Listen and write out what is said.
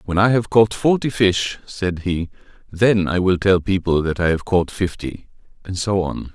"When I have caught 40 fish," said he, "then I will tell people that I have caught 50, and so on.